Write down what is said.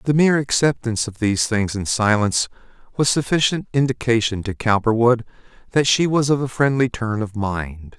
The mere acceptance of these things in silence was sufficient indication to Cowperwood that she was of a friendly turn of mind.